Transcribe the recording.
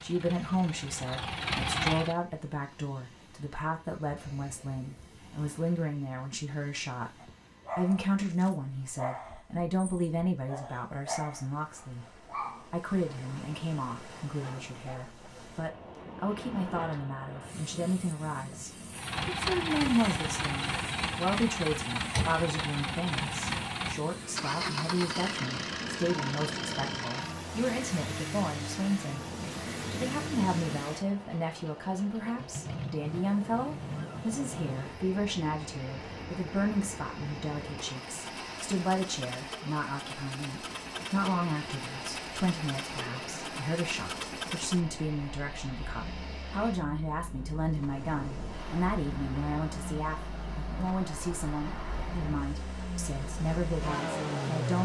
She had been at home, she said, and strolled out at the back door to the path that led from West Lynne, and was lingering there when she heard a shot. "I've encountered no one," he said, "and I don't believe anybody's about but ourselves and Locksley." "I quitted him and came off," concluded Richard Hare. "But I will keep my thought on the matter, and should anything arise." "What sort of man was this one?" "Wealthy tradesman, fathers of young famous, short, stout, and heavy as Dutchman, staid and most respectable. You were intimate with the Thorns of Swainson. Did they happen to have any relative, a nephew or cousin perhaps? A dandy young fellow?" Mrs. Hare, feverish and agitated, with a burning spot on her delicate cheeks, stood by the chair, not occupying it. Not long afterwards, 20 minutes perhaps, I heard a shot, which seemed to be in the direction of the car. Hallijohn had asked me to lend him my gun, and that evening when I went to see someone, never mind, says never did that, I don't